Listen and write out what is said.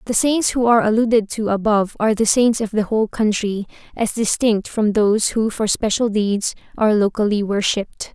The saints who are alluded to above are the saints of the whole country, as distinct from those who for special deeds are locally worshipped.